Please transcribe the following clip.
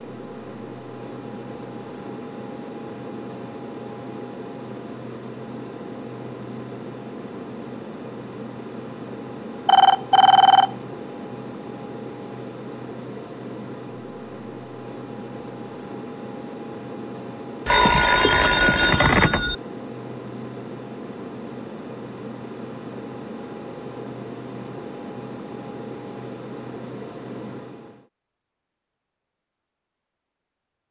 (no speech)